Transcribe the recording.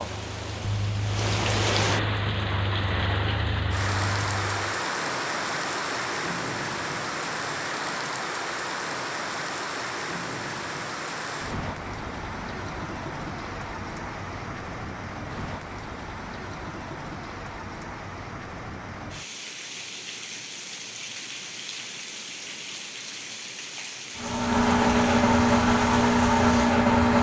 (no speech)